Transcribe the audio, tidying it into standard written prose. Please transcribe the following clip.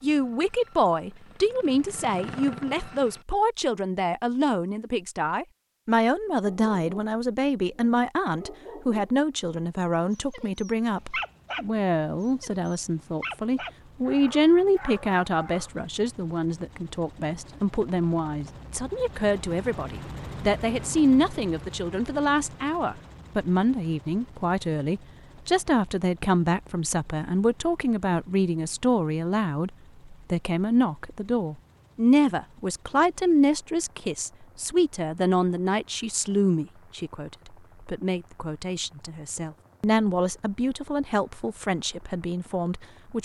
You wicked boy! Do you mean to say you've left those poor children there alone in the pigsty? My own mother died when I was a baby, and my aunt, who had no children of her own, took me to bring up. Well, said Alison thoughtfully, we generally pick out our best rushers, the ones that can talk best, and put them wise. It suddenly occurred to everybody that they had seen nothing of the children for the last hour. But Monday evening, quite early, just after they'd come back from supper and were talking about reading a story aloud, there came a knock at the door. Never was Clytemnestra's kiss sweeter than on the night she slew me, she quoted, but made the quotation to herself. Nan Wallace, a beautiful and helpful friendship had been formed, which